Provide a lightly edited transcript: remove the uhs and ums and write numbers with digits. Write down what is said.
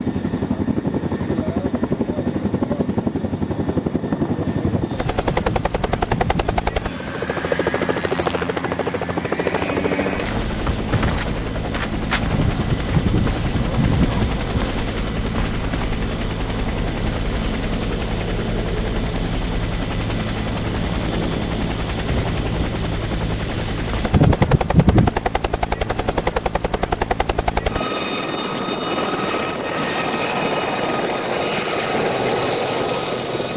(no speech)